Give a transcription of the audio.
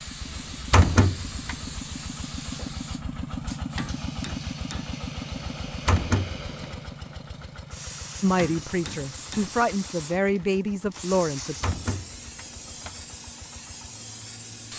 Mighty preacher who frightens the very babies of Florence.